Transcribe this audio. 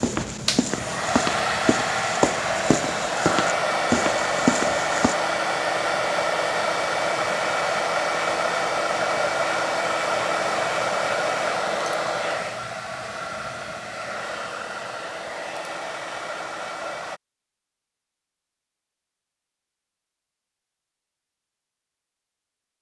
(no speech)